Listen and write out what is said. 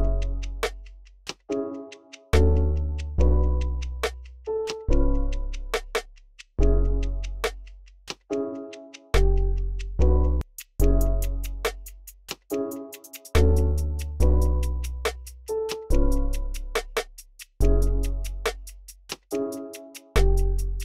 (no speech)